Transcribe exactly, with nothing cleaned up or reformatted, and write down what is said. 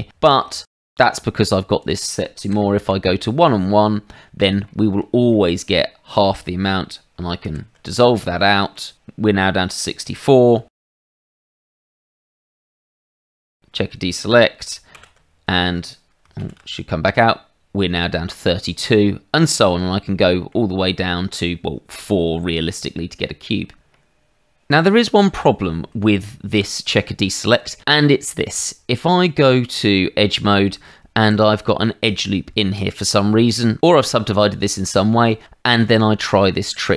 but that's because I've got this set to more. If I go to one-on-one, then we will always get half the amount, and I can dissolve that out. We're now down to sixty-four. Check a deselect, and should come back out. We're now down to thirty-two, and so on, and I can go all the way down to, well, four realistically to get a cube. Now there is one problem with this checker deselect, and it's this. If I go to edge mode and I've got an edge loop in here for some reason, or I've subdivided this in some way, and then I try this trick